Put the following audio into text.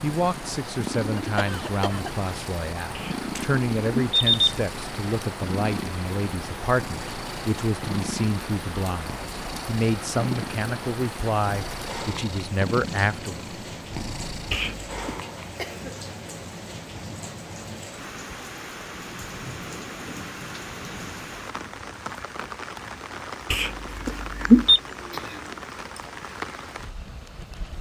He walked 6 or 7 times round the Place Royale, turning at every 10 steps to look at the light in the lady's apartment, which was to be seen through the blinds. He made some mechanical reply, which he was never afterward.